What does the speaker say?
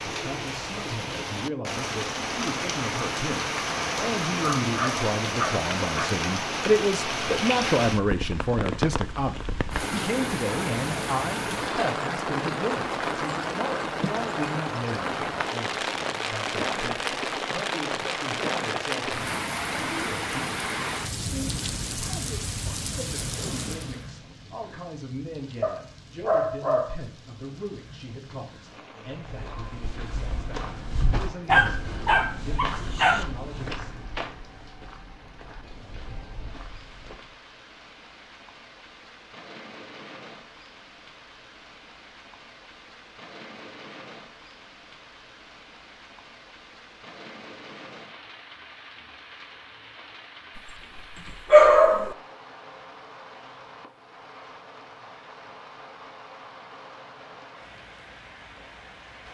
After seeing him, he realized that he was thinking of her too, and he immediately quieted the clown by saying that it was natural admiration for an artistic object. He came today, and I have asked him to join. Why did not know that? All kinds of men gathered. Joe did not repent of the ruin she had caused. In fact, would be a good satisfaction. It was amazing. It was knowledge of this.